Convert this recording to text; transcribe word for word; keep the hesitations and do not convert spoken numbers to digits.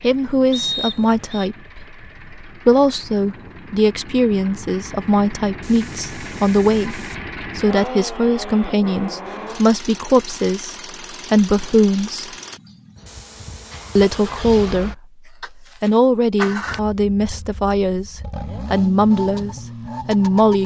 Him who is of my type will also the experiences of my type meets on the way, so that his first companions must be corpses and buffoons. Little colder, and already are they mystifiers and mumblers and molly